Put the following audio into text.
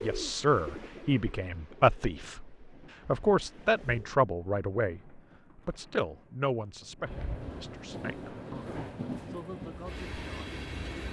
Yes, sir, he became a thief. Of course, that made trouble right away, but still, no one suspected Mr. Snape.